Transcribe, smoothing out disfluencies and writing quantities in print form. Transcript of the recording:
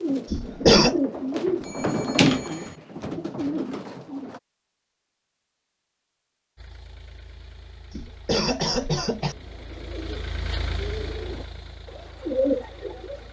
(no speech)